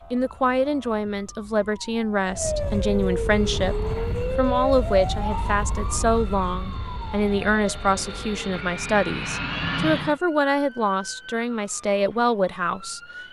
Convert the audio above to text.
in the quiet enjoyment of liberty and rest and genuine friendship, from all of which I had fasted so long, and in the earnest prosecution of my studies, to recover what I had lost during my stay at Wellwood House,